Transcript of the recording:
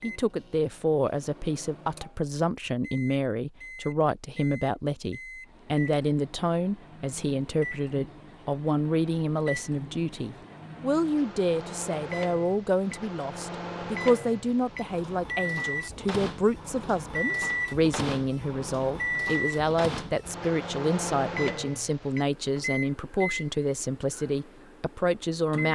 He took it therefore as a piece of utter presumption in Mary to write to him about Letty, and that in the tone, as he interpreted it, of one reading him a lesson of duty. Will you dare to say they are all going to be lost because they do not behave like angels to their brutes of husbands? Reasoning in her resolve, it was allied to that spiritual insight which, in simple natures and in proportion to their simplicity, approaches or amounts